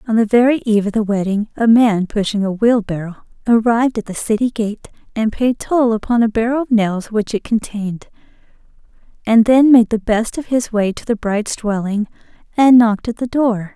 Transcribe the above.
On the very eve of the wedding, a man pushing a wheelbarrow arrived at the city gate and paid toll upon a barrel of nails which it contained, and then made the best of his way to the bride's dwelling and knocked at the door.